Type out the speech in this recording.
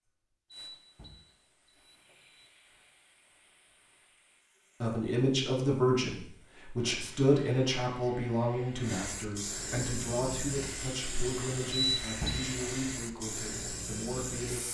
of an image of the Virgin, which stood in a chapel belonging to masters, and to draw to it such pilgrimages as usually frequented the more famous